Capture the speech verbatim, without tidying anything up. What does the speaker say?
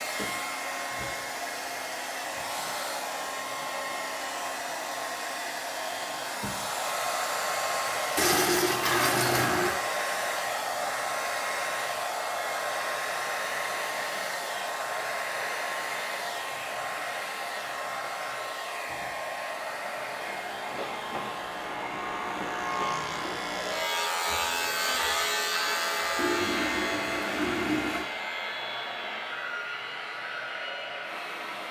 (no speech)